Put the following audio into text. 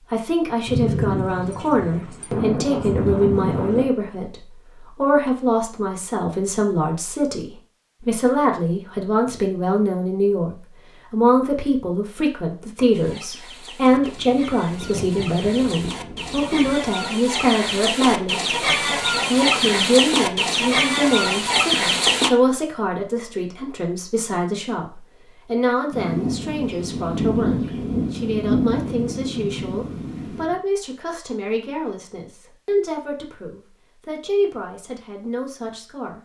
I think I should have gone around the corner and taken a room in my own neighborhood, or have lost myself in some large city. Mr. Ladley had once been well known in New York among the people who frequent the theaters, and Jenny Brice was even better known, although no doubt his character of Ladley made him really nice in the morning theater. There was a cart at the street entrance beside the shop, and now and then strangers brought her work. She laid out my things as usual, but amidst her customary garrulousness, endeavored to prove that Jenny Brice had had no such scar.